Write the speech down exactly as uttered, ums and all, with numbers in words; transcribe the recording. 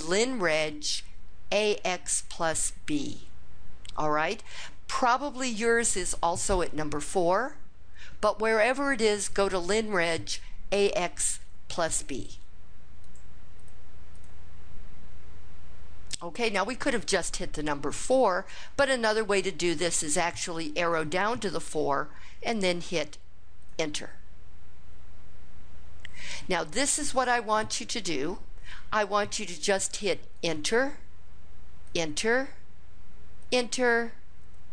Lynn Reg A X plus B. All right? Probably yours is also at number four, but wherever it is, go to Lynn Reg A X plus B. Okay, now we could have just hit the number four, but another way to do this is actually arrow down to the four and then hit enter. Now this is what I want you to do. I want you to just hit enter, enter, enter,